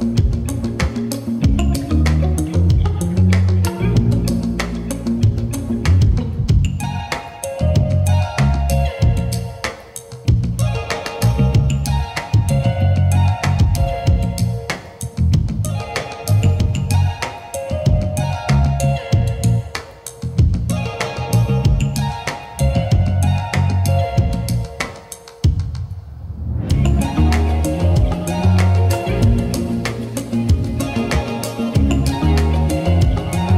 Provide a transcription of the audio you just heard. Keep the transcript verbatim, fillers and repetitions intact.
(no speech)